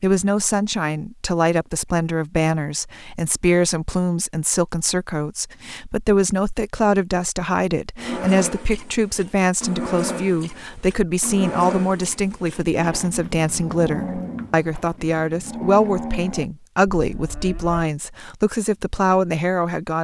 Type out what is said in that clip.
There was no sunshine to light up the splendor of banners and spears and plumes and silken surcoats, but there was no thick cloud of dust to hide it, and as the picked troops advanced into close view, they could be seen all the more distinctly for the absence of dancing glitter. Iger thought the artist well worth painting, ugly, with deep lines, looks as if the plow and the harrow had gone